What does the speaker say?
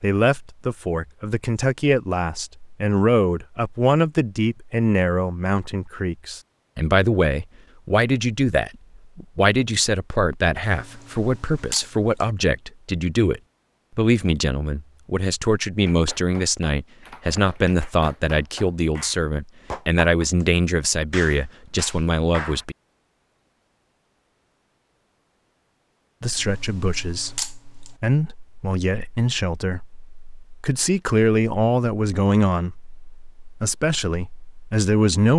They left the fork of the Kentucky at last and rode up one of the deep and narrow mountain creeks. And by the way, why did you do that? Why did you set apart that half? For what purpose? For what object did you do it? Believe me, gentlemen, what has tortured me most during this night has not been the thought that I'd killed the old servant and that I was in danger of Siberia just when my love was the stretch of bushes, and, while yet in shelter, could see clearly all that was going on, especially as there was no